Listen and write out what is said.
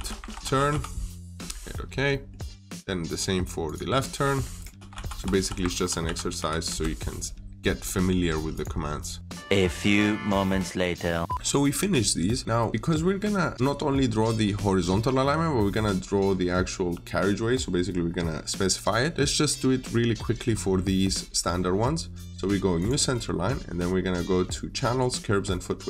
turn. Hit OK. Then the same for the left turn. So basically it's just an exercise so you can get familiar with the commands. A few moments later. So we finished these. Now, because we're gonna not only draw the horizontal alignment, but we're gonna draw the actual carriageway. So basically we're gonna specify it. Let's just do it really quickly for these standard ones. So we go new center line, and then we're gonna go to channels, curbs, and footway.